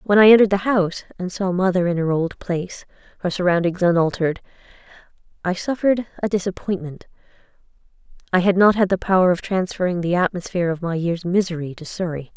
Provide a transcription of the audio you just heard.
When I entered the house and saw Mother in her old place, her surroundings unaltered, I suffered a disappointment. I had not had the power of transferring the atmosphere of my year's misery to Surrey.